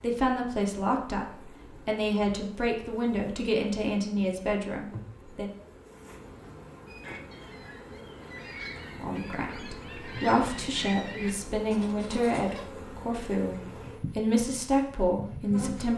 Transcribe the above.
They found the place locked up, and they had to break the window to get into Antonia's bedroom. Then, on the ground, Ralph Touchett was spending the winter at Corfu, and Mrs. Stackpole in the September